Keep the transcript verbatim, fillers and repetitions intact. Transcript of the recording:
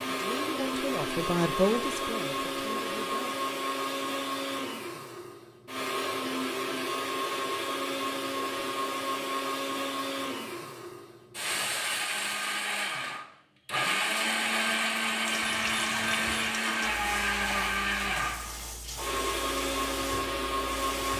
Maybe that turn off the bar bowl display.